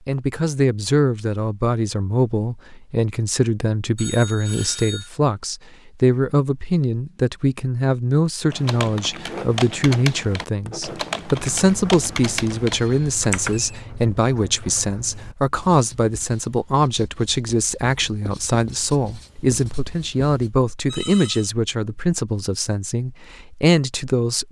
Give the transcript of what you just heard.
And because they observed that all bodies are mobile, and considered them to be ever in a state of flux, they were of opinion that we can have no certain knowledge of the true nature of things. But the sensible species which are in the senses, and by which we sense, are caused by the sensible object which exists actually outside the soul, is in potentiality both to the images which are the principles of sensing, and to those